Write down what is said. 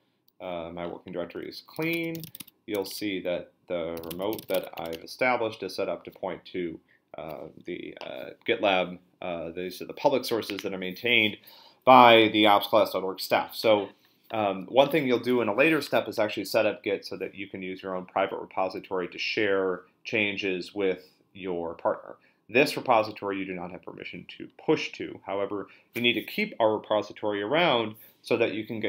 my working directory is clean, you'll see that the remote that I've established is set up to point to the GitLab. These are the public sources that are maintained by the opsclass.org staff. So one thing you'll do in a later step is actually set up Git so that you can use your own private repository to share changes with your partner. This repository you do not have permission to push to. However, you need to keep our repository around so that you can get